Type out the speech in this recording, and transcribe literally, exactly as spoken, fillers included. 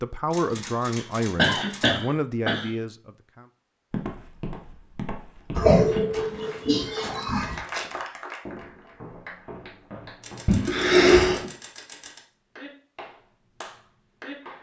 The power of drawing iron is one of the ideas of the comp-